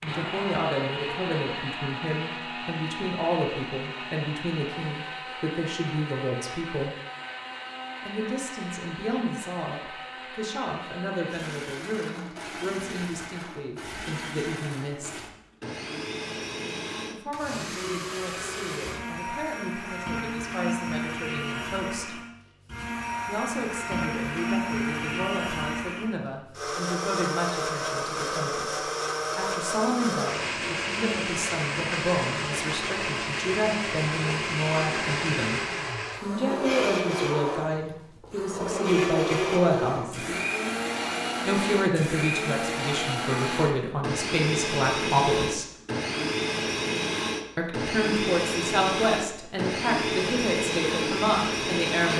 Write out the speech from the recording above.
and to point out a covenant between him and between all the people, and between the king, that they should be the Lord's people. In the distance and beyond the Tsar, Kashaf, another venerable ruin, rose indistinctly into the evening mist. The former invaded Europe, Syria, and apparently penetrated as far as the Mediterranean coast. He also extended and redecorated the royal palace of Nineveh and devoted much attention to the temple. After Solomon died, the kingdom of his son Rehoboam was restricted to Judah, Benjamin, Moab, and Edom. When Jehoiada Israel died, he was succeeded by Jehoahaz. No fewer than 32 expeditions were recorded on this famous black obelisk. Turned towards the southwest and attacked the Hittite state of Hamath and the Aramaic